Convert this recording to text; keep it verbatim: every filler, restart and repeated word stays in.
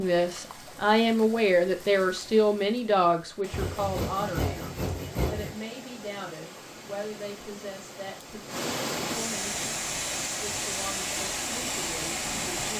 this, I am aware that there are still many dogs which are called otterhounds, but it may be doubted whether they possess that particular formation which belongs exclusively to the